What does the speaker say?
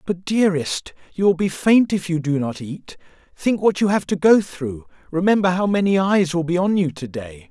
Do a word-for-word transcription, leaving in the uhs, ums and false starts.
"But dearest, you will be faint if you do not eat. Think what you have to go through. Remember how many eyes will be on you today."